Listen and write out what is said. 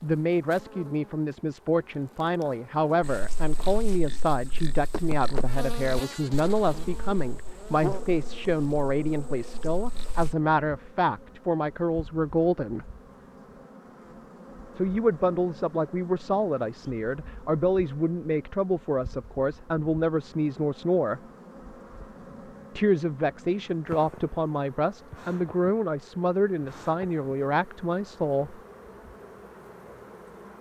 The maid rescued me from this misfortune finally. However, on calling me aside, she decked me out with a head of hair which was nonetheless becoming. My face shone more radiantly still, as a matter of fact, for my curls were golden. So you would bundle us up like we were solid, I sneered. Our bellies wouldn't make trouble for us, of course, and we'll never sneeze nor snore. Tears of vexation dropped upon my breast, and the groan I smothered in a sigh nearly racked my soul.